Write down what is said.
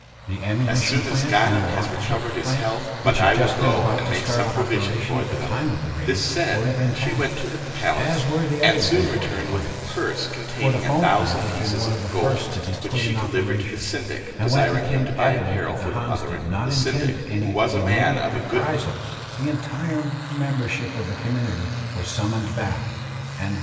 As soon as Dad has recovered his health, but I will go and make some provision for them. This said, she went to the palace, and soon returned with a purse containing 1,000 pieces of gold, which she delivered to the Syndic, desiring him to buy apparel for the mothering. The Syndic, who was a man of a good... The entire membership of the community was summoned back, and